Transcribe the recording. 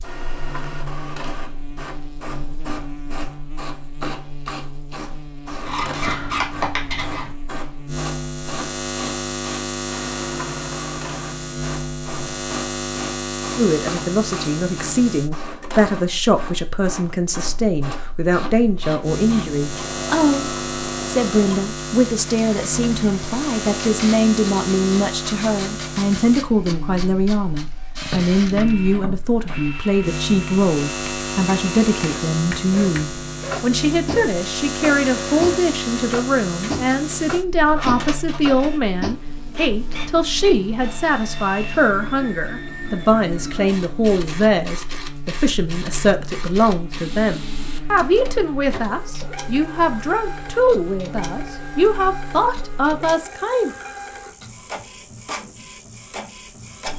fluid at a velocity not exceeding that of the shock which a person can sustain without danger or injury. "Oh," said Brenda, with a stare that seemed to imply that this name did not mean much to her. "I intend to call them Kreisleriana, and in them you and the thought of you play the chief role, and I shall dedicate them to you." When she had finished, she carried a full dish into the room, and sitting down opposite the old man, ate till she had satisfied her hunger. The buyers claim the hall is theirs, the fishermen assert that it belongs to them. "Have eaten with us, you have drunk too with us, you have thought of us kindly."